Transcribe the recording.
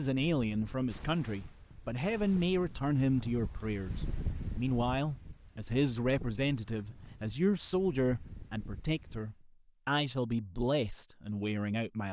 is an alien from his country, but Heaven may return him to your prayers. Meanwhile, as his representative, as your soldier and protector, I shall be blessed in wearing out my